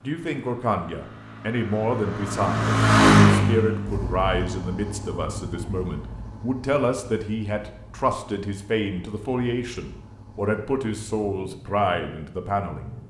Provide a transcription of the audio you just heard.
Do you think Orkanya, any more than Grisanti, whose spirit could rise in the midst of us at this moment, would tell us that he had trusted his fame to the foliation, or had put his soul's pride into the paneling?